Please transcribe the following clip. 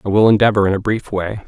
I will endeavor in a brief way